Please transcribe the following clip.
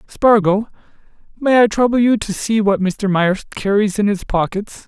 Spargo, may I trouble you to see what Mr. Myers carries in his pockets?